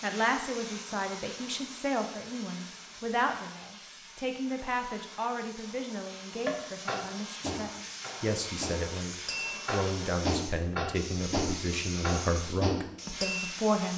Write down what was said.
At last it was decided that he should sail for England without delay, taking the passage already provisionally engaged for him by Mr. Stretton. "Yes," he said at length, throwing down his pen and taking up a position on the hearth rug. The thing before him